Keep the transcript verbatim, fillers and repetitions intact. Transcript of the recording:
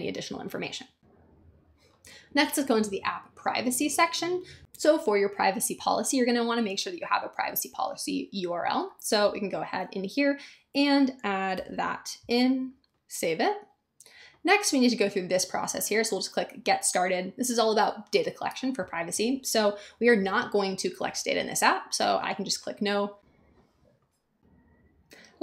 additional information. Next, let's go into the app privacy section. So for your privacy policy, you're going to want to make sure that you have a privacy policy U R L. So we can go ahead in here and add that in, save it. Next, we need to go through this process here. So we'll just click Get Started. This is all about data collection for privacy. So we are not going to collect data in this app. So I can just click No.